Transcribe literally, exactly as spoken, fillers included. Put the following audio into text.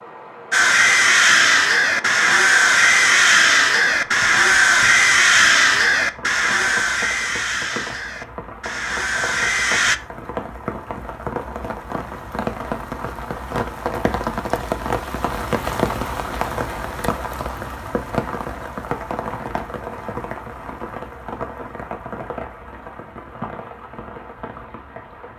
(no speech)